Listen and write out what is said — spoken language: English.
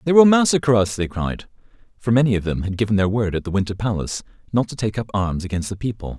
"They will massacre us," they cried, for many of them had given their word at the Winter Palace not to take up arms against the people.